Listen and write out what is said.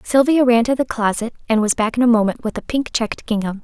Sylvia ran to the closet and was back in a moment with a pink checked gingham.